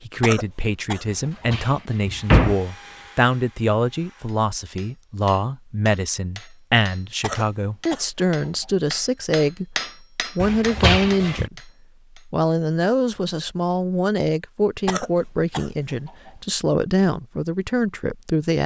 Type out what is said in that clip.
He created patriotism and taught the nations war, founded theology, philosophy, law, medicine, and Chicago. At stern stood a 6-egg, 100-gallon engine, while in the nose was a small 1-egg, 14-quart braking engine to slow it down for the return trip through the